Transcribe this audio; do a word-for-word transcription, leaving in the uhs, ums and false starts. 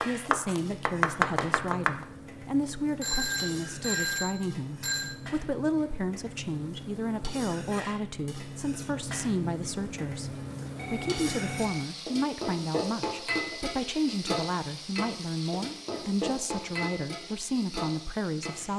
He is the same that carries the headless rider, and this weird equestrian is still describing him, with but little appearance of change, either in apparel or attitude, since first seen by the searchers. By keeping to the former, he might find out much, but by changing to the latter, he might learn more, and just such a rider were seen upon the prairies of South